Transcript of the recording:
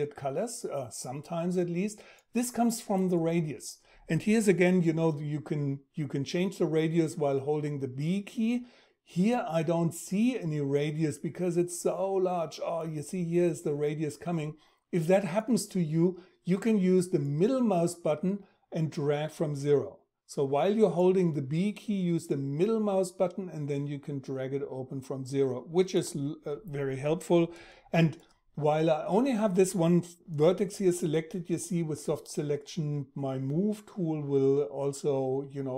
colors, sometimes at least. This comes from the radius. And here's again, you know, you can change the radius while holding the B key. Here I don't see any radius because it's so large. Oh, you see here is the radius coming. If that happens to you, you can use the middle mouse button and drag from 0. So while you're holding the B key, use the middle mouse button and then you can drag it open from 0, which is very helpful. And while I only have this one vertex here selected, you see with soft selection, my move tool will also, you know,